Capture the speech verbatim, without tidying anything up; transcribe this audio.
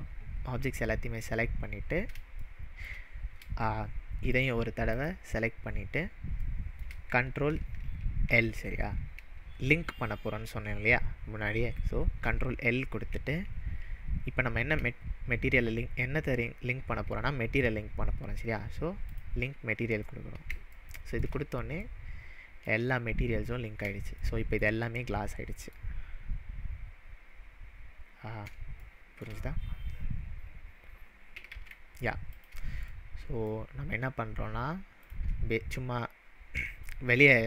Objects எல்லாத்தையுமே select பண்ணிவிட்டு இதையும் ஒரு தடவை செலக்ட் பண்ணிவிட்டு கண்ட்ரோல் எல் சரியா லிங்க் பண்ண போகிறோன்னு சொன்னேன் இல்லையா முன்னாடியே. ஸோ கண்ட்ரோல் எல் கொடுத்துட்டு இப்போ நம்ம என்ன மெட் மெட்டீரியல் லிங்க் என்னத்தை லிங்க் பண்ண போகிறோன்னா மெட்டீரியல் லிங்க் பண்ண போகிறோம் சரியா. ஸோ லிங்க் மெட்டீரியல் கொடுக்குறோம். ஸோ இது கொடுத்தோன்னே எல்லா மெட்டீரியல்ஸும் லிங்க் ஆகிடுச்சு. ஸோ இப்போ இது எல்லாமே கிளாஸ் ஆகிடுச்சு. ஆ புரிஞ்சுதா? யா ஸோ நம்ம என்ன பண்ணுறோன்னா சும்மா வெளியே